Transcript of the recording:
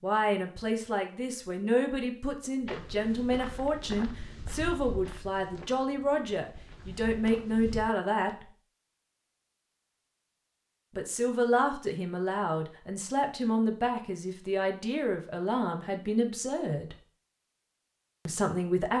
Why, in a place like this where nobody puts in but gentlemen of fortune, silver would fly the Jolly Roger. You don't make no doubt of that." But Silver laughed at him aloud and slapped him on the back as if the idea of alarm had been absurd. Something with